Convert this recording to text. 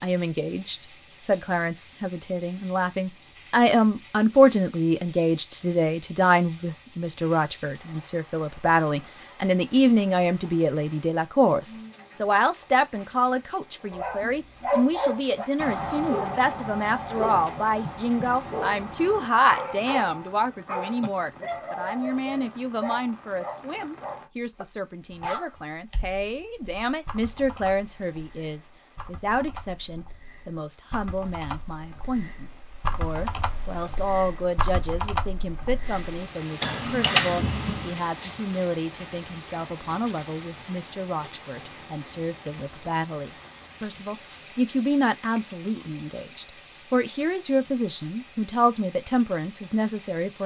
"I am engaged," said Clarence, hesitating, and laughing. "I am unfortunately engaged to day to dine with Mr. Rochfort and Sir Philip Baddely, and in the evening I am to be at Lady Delacour's. So I'll step and call a coach for you, Clary, and we shall be at dinner as soon as the best of 'em after all, by jingo. I'm too hot, damn, to walk with you any more, but I'm your man if you've a mind for a swim. Here's the Serpentine River, Clarence. Hey, damn it!" Mr. Clarence Hervey is, without exception, the most humble man of my acquaintance, for, whilst all good judges would think him fit company for Mr. Percival, he had the humility to think himself upon a level with Mr. Rochfort and Sir Philip Baddely. "Percival, if you be not absolutely engaged, for here is your physician, who tells me that temperance is necessary for